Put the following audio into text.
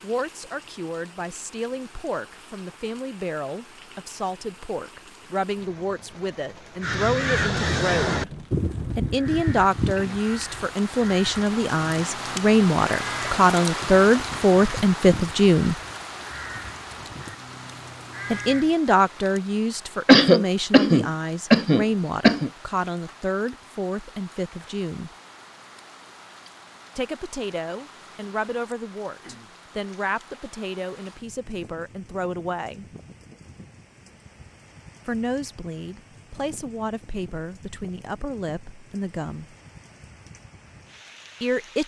Warts are cured by stealing pork from the family barrel of salted pork, rubbing the warts with it, and throwing it into the road. An Indian doctor used for inflammation of the eyes rainwater, caught on the 3rd, 4th, and 5th of June. An Indian doctor used for inflammation of the eyes rainwater, caught on the 3rd, 4th, and 5th of June. Take a potato and rub it over the wart. Then wrap the potato in a piece of paper and throw it away. For nosebleed, place a wad of paper between the upper lip and the gum. Ear itching.